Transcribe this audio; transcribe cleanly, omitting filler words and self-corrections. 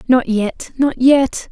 Not yet, not yet.